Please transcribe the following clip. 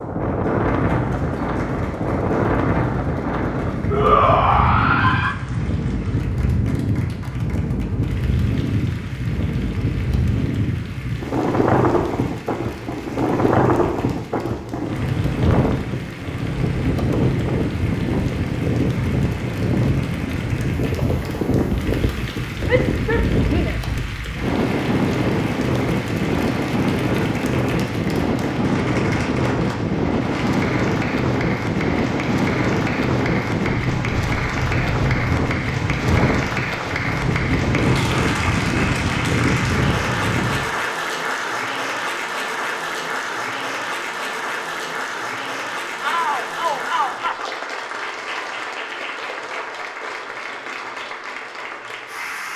(no speech)